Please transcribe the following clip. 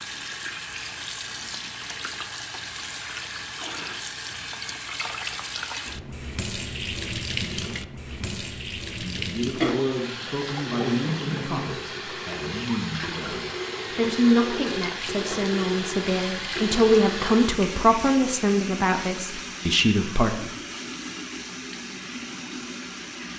"There's nothing left," said Sir Norman severely, "until we have come to a proper understanding about this." A sheet of parchment.